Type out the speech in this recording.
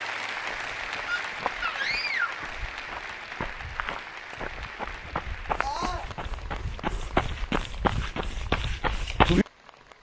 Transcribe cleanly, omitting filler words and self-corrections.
(no speech)